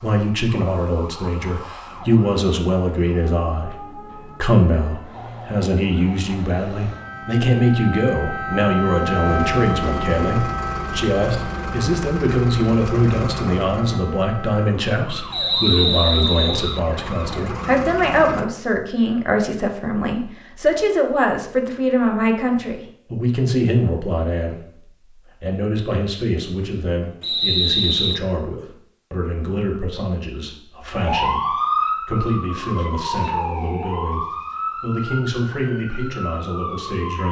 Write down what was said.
Why, you chicken-hearted old stranger, you was as well agreed as I. Come now, hasn't he used you badly? They can't make you go, now you're a gentleman tradesman, can they? She asked. Is this then because you want to throw dust in the eyes of the Black Diamond chaps? With an admiring glance at Bob's costume. I've done my utmost, Sir King, Archie said firmly, such as it was, for the freedom of my country. We can see him, replied Anne, and notice by his face which of them it is he is so charmed with. And glittered personages of fashion, completely filling the center of the little building. Will the king so frequently patronize a local stage during